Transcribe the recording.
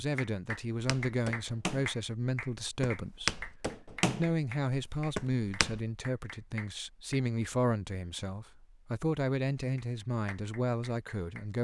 was evident that he was undergoing some process of mental disturbance. Knowing how his past moods had interpreted things seemingly foreign to himself, I thought I would enter into his mind as well as I could and go